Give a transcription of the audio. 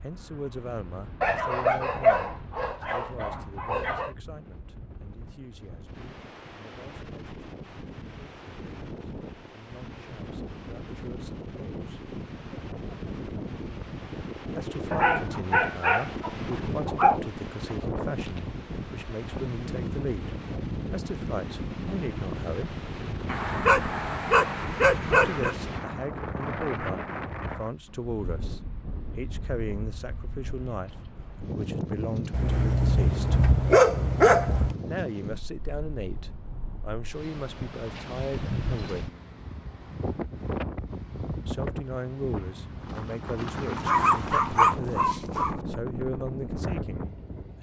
Hence the words of Alma, as they were made known, gave rise to the greatest excitement and enthusiasm, and the vast multitude of people, ladies, and long shouts of rapturous applause. "As to flight," continued Alma, "we've quite adopted the Kosekin fashion, which makes women take the lead. As to flight, we need not hurry." After this, the hag and the pauper advanced toward us, each carrying the sacrificial knife which had belonged to the deceased. "Now you must sit down and eat. I am sure you must be both tired and hungry." Self-denying rulers may make others rich, and popular for this. So here among the Kosekin,